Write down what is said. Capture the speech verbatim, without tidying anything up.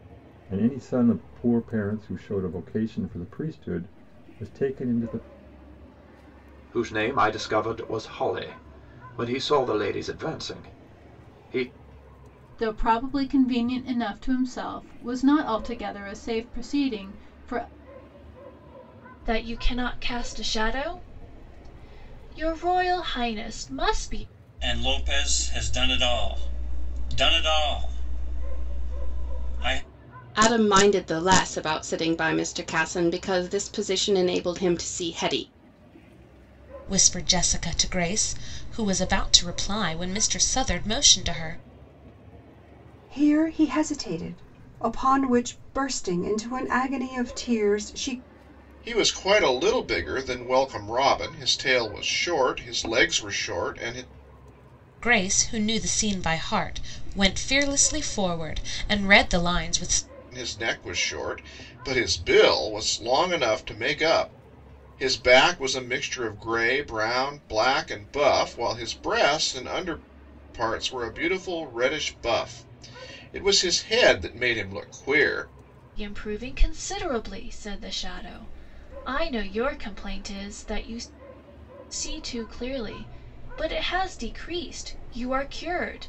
And any son of poor parents who showed a vocation for the priesthood was taken into the... whose name I discovered was Holly, when he saw the ladies advancing. He, though probably convenient enough to himself, was not altogether a safe proceeding, for... That you cannot cast a shadow? Your Royal Highness must be... And Lopez has done it all. Done it all. I... Adam minded the less about sitting by Mister Casson because this position enabled him to see Hetty, whispered Jessica to Grace, who was about to reply when Mister Southard motioned to her. Here he hesitated, upon which, bursting into an agony of tears, she... He was quite a little bigger than Welcome Robin. His tail was short, his legs were short, and his... Grace, who knew the scene by heart, went fearlessly forward and read the lines with... His neck was short, but his bill was long enough to make up. His back was a mixture of gray, brown, black, and buff, while his breasts and under parts were a beautiful reddish buff. It was his head that made him look queer. Improving considerably, said the shadow. I know your complaint is that you see too clearly, but it has decreased. You are cured.